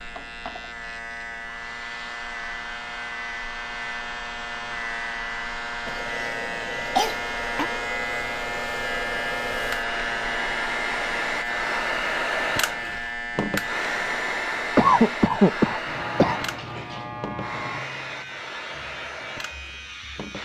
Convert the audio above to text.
(no speech)